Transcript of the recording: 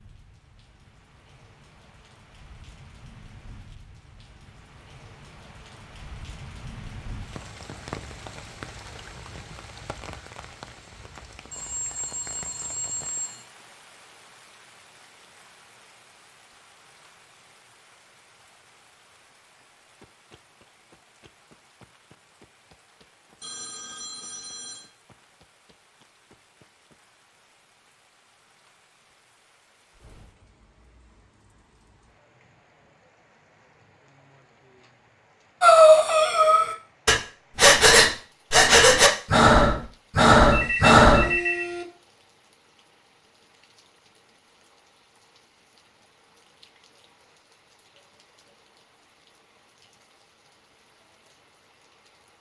(no speech)